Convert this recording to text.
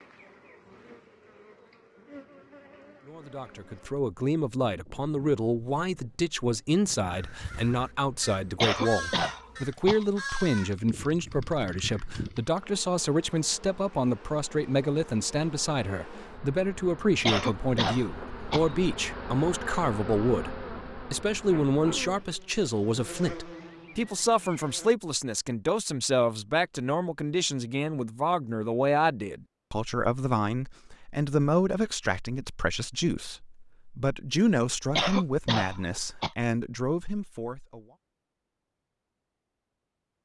Nor the doctor could throw a gleam of light upon the riddle why the ditch was inside and not outside the Great Wall. With a queer little twinge of infringed proprietorship, the doctor saw Sir Richmond step up on the prostrate megalith and stand beside her, the better to appreciate her point of view. Or beech, a most carvable wood, especially when one's sharpest chisel was a flint. People suffering from sleeplessness can dose themselves back to normal conditions again with Wagner the way I did. Culture of the vine, and the mode of extracting its precious juice. But Juno struck him with madness, and drove him forth a